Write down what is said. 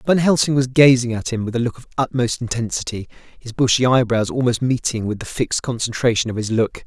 Van Helsing was gazing at him with a look of utmost intensity, his bushy eyebrows almost meeting with the fixed concentration of his look.